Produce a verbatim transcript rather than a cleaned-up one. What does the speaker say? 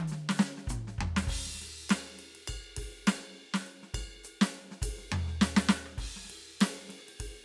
(no speech)